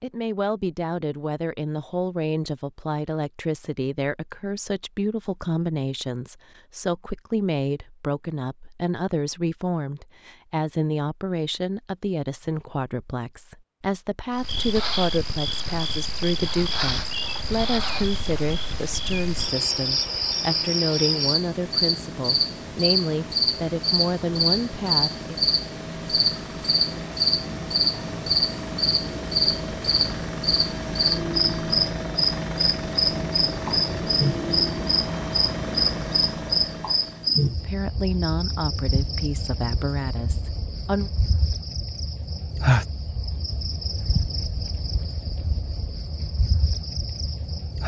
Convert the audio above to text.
It may well be doubted whether in the whole range of applied electricity there occur such beautiful combinations, so quickly made, broken up, and others reformed, as in the operation of the Edison quadruplex. As the path to the quadruplex passes through the duplex, let us consider the Stern system, after noting one other principle, namely, that if more than one path apparently non-operative piece of apparatus.